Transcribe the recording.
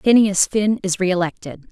Phineas Finn is re-elected.